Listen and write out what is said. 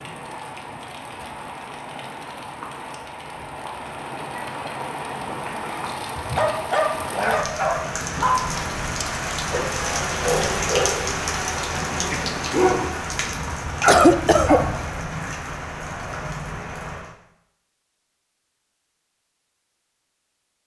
(no speech)